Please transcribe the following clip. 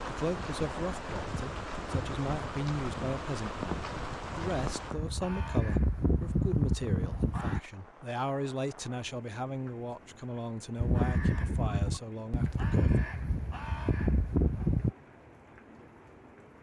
The cloak was of rough quality, such as might have been used by a peasant man. The rest, though of sombre colour, were of good material and fashion. The hour is late and I shall be having the watch come along to know why I keep a fire so long after the coffee.